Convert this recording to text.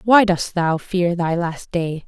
Why dost thou fear thy last day?